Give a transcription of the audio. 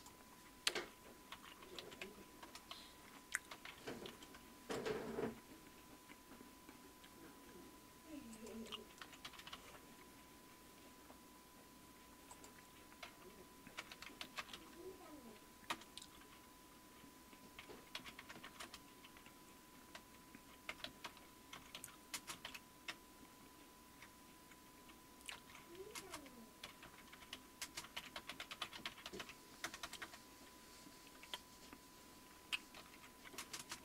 (no speech)